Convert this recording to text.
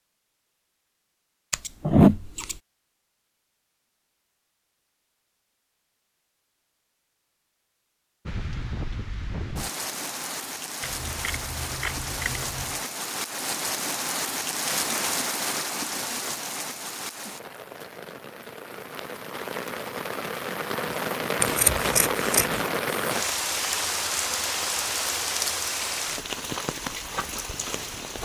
(no speech)